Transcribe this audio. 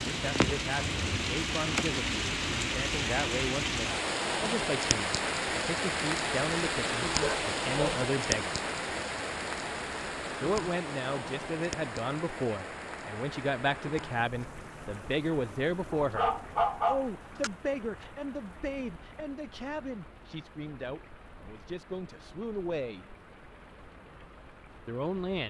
After this happens, a fun pivot view. Camping that way once more. I'll just like swimming. Take your feet down in the kitchen like any other beggar. So it went now just as it had gone before, and when she got back to the cabin, the beggar was there before her. "Oh, the beggar, and the babe, and the cabin!" she screamed out, and was just going to swoon away. Their own land,